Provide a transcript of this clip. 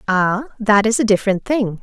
Ah, that is a different thing.